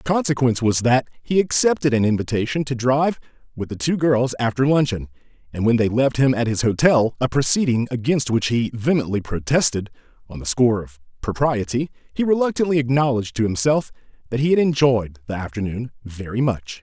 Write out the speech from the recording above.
Consequence was that he accepted an invitation to drive with the two girls after luncheon, and when they left him at his hotel, a proceeding against which he vehemently protested on the score of propriety, he reluctantly acknowledged to himself that he had enjoyed the afternoon very much.